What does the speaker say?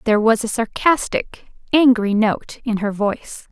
There was a sarcastic, angry note in her voice.